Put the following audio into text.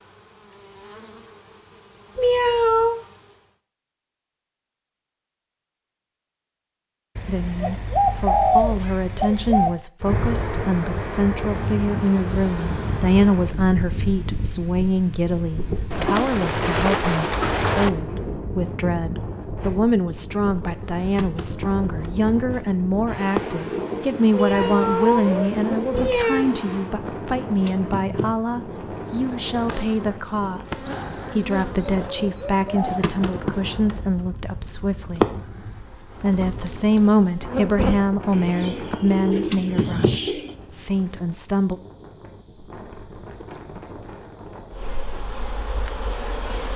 For all her attention was focused on the central figure in the room. Diana was on her feet, swaying giddily, powerless to help him, cold with dread. The woman was strong, but Diana was stronger, younger, and more active. Give me what I want willingly, and I will be kind to you, but fight me, and by Allah, you shall pay the cost. He dropped the dead chief back into the tumbled cushions and looked up swiftly. And at the same moment, Ibrahim Omer's men made a rush, faint and stumbled.